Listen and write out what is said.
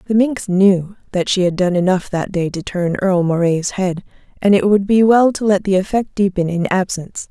The minx knew that she had done enough that day to turn Earl Moray's head, and it would be well to let the effect deepen in absence.